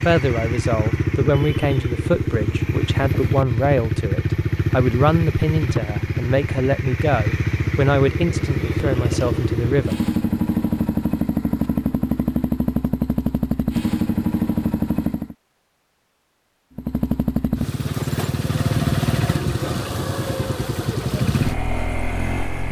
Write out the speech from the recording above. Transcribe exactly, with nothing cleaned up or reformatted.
Further, I resolved that when we came to the footbridge, which had but one rail to it, I would run the pin into her and make her let me go, when I would instantly throw myself into the river.